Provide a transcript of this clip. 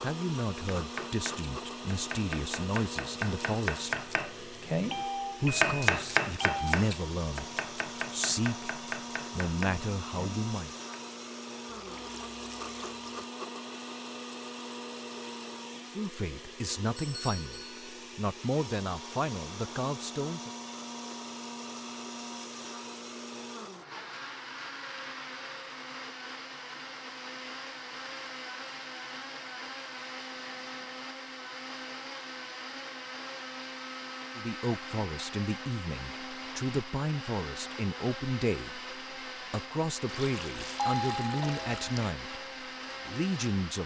Have you not heard distant, mysterious noises in the forest? Okay. Whose cause you could never learn. Seek, no matter how you might. True faith is nothing final, not more than our final, the carved stones. The oak forest in the evening, through the pine forest in open day, across the prairies under the moon at night, regions of